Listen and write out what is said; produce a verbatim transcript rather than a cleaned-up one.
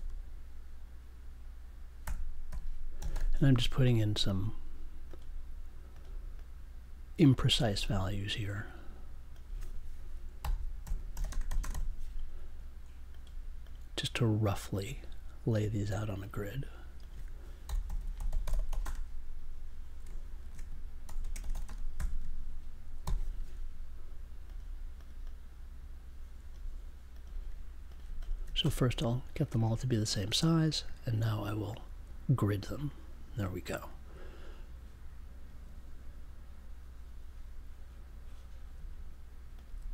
And I'm just putting in some imprecise values here. Just to roughly lay these out on a grid. So first I'll get them all to be the same size, and now I will grid them. There we go.